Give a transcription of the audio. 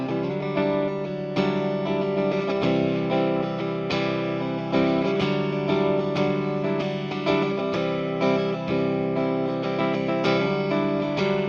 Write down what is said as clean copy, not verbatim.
(no speech)